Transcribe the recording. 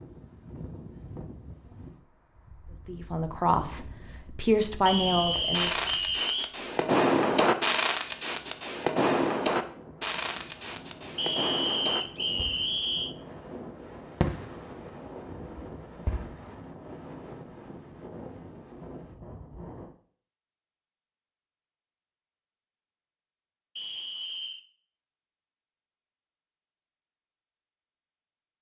The thief on the cross, pierced by nails and